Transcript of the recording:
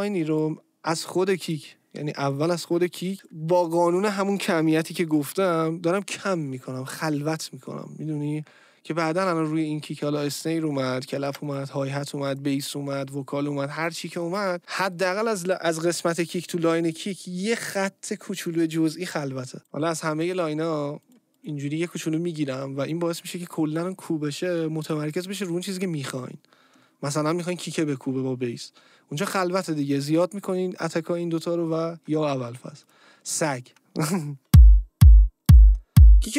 اینی رو از خود کیک، یعنی اول از خود کیک با قانون همون کمیتی که گفتم دارم کم میکنم، خلوت میکنم، میدونی که بعدا الان روی این کیک حالا اسنیر اومد، کلپ اومد، های هت اومد، بیس اومد، وکال اومد، هر چی که اومد حداقل از قسمت کیک تو لاین کیک یه خط کوچولو جزئی خلوته. حالا از همه لاینا اینجوری یه کوچولو میگیرم و این باعث میشه که کلا اون کوبشه متمرکز بشه رو اون چیزی که میخواین. مثلا میخواین کیک بکوبه با بیس، اونجا خلوته دیگه، زیاد میکنین اتکا این دوتا رو و یا اول فاز سگ کیک